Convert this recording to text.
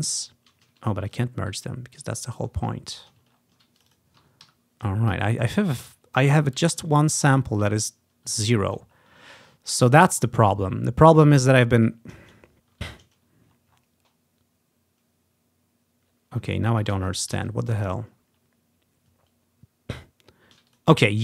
Oh, but I can't merge them because that's the whole point. All right, I have just one sample that is 0. So that's the problem. The problem is that I've been... Okay, now I don't understand. What the hell? Okay,